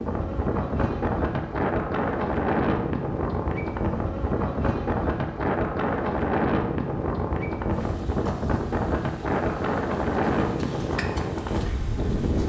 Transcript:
(no speech)